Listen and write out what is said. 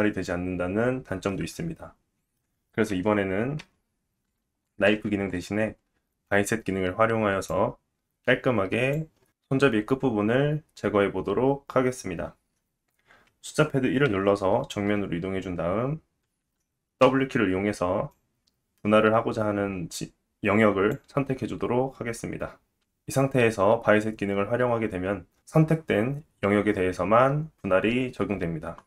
되지 않는다는 단점도 있습니다. 그래서 이번에는 나이프 기능 대신에 바이셋 기능을 활용하여서 깔끔하게 손잡이 끝부분을 제거해 보도록 하겠습니다. 숫자 패드 1을 눌러서 정면으로 이동해 준 다음 W키를 이용해서 분할을 하고자 하는 영역을 선택해 주도록 하겠습니다. 이 상태에서 바이셋 기능을 활용하게 되면 선택된 영역에 대해서만 분할이 적용됩니다.